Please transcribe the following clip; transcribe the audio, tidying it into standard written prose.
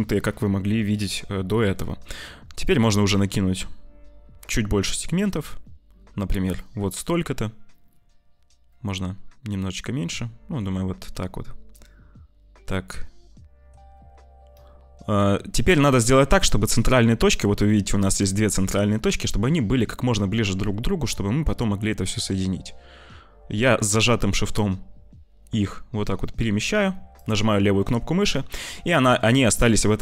как вы могли видеть до этого. Теперь можно уже накинуть чуть больше сегментов. Например, вот столько-то. Можно немножечко меньше. Ну, думаю, вот так вот. Так. Теперь надо сделать так, чтобы центральные точки, вот вы видите, у нас есть две центральные точки, чтобы они были как можно ближе друг к другу, чтобы мы потом могли это все соединить. Я с зажатым шифтом их вот так вот перемещаю, нажимаю левую кнопку мыши, и они остались в этом